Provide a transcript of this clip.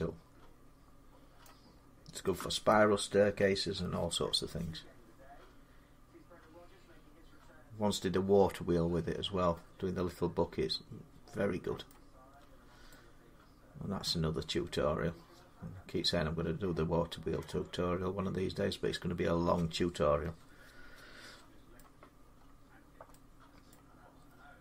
It's good for spiral staircases and all sorts of things. Once did a water wheel with it as well, doing the little buckets. Very good. And that's another tutorial. I keep saying I'm going to do the water wheel tutorial one of these days, but it's going to be a long tutorial.